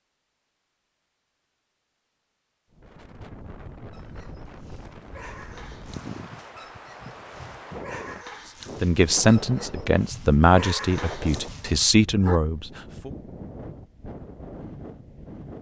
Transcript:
Then give sentence against the majesty of beauty, his seat and robes.